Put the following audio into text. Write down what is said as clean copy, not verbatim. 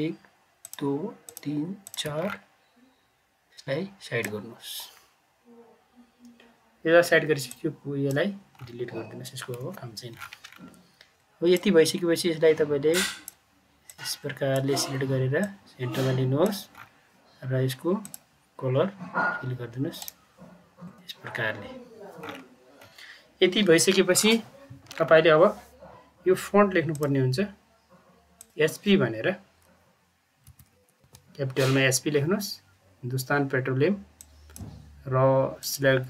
1 2 3 4 यसलाई साइड गर्नुस्। यसलाई साइड गरिसक्यो, यसलाई डिलिट गरिदिनुस्, यसको अब काम छैन। अब यति भइसकेपछि यसलाई तपाईले यस प्रकारले सिलेक्ट गरेर सेन्टरमा लिनुहोस् र यसको कलर फिल गरिदिनुस् यस प्रकारले। यति भइसकेपछि तपाईले अब यो फन्ट लेख्नु पर्ने हुन्छ। एचपी भनेर क्यापिटलमा एचपी लेख्नुस्, हिन्दुस्तान पेट्रोलियम र सिलेक्ट